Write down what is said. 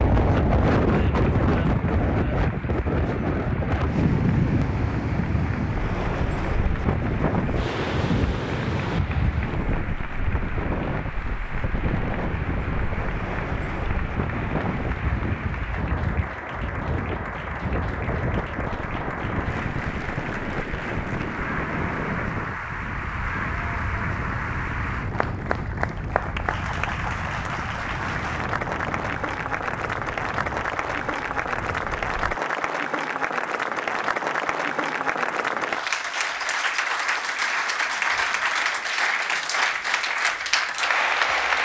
(no speech)